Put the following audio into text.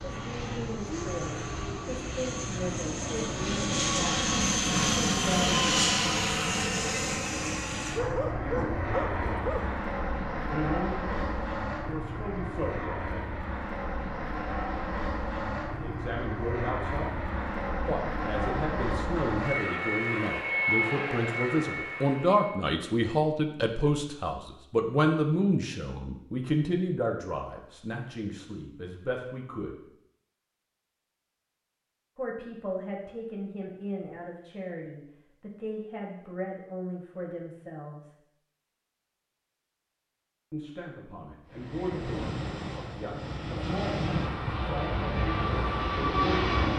Examine the road outside. But as it had been snowing heavily during the night, no footprints were visible. On dark nights, we halted at post houses, but when the moon shone, we continued our drive, snatching sleep as best we could. Poor people had taken him in out of charity, but they had bread only for themselves. And stamp upon it, and bore the door of the